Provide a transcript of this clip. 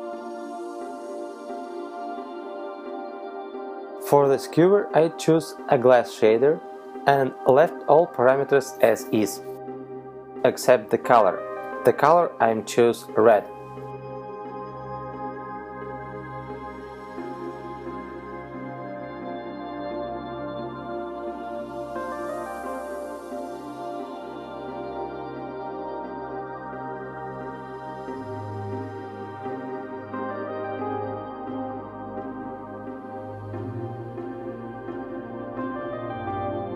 For the skewer I choose a glass shader and left all parameters as is, except the color. The color I choose red.